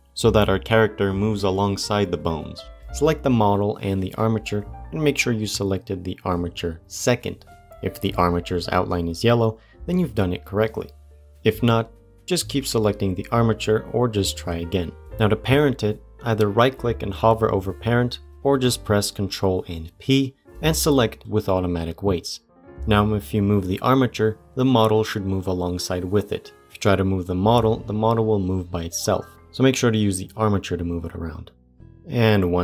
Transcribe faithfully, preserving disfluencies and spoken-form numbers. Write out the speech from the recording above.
so that our character moves alongside the bones. Select the model and the armature, and make sure you selected the armature second. If the armature's outline is yellow, then you've done it correctly. If not, just keep selecting the armature or just try again. Now to parent it, either right-click and hover over parent, or just press control and P and select with automatic weights. Now if you move the armature, the model should move alongside with it. If you try to move the model, the model will move by itself. So make sure to use the armature to move it around. And one